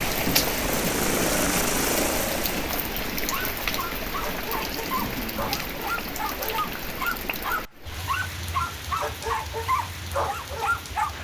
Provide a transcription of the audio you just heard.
(no speech)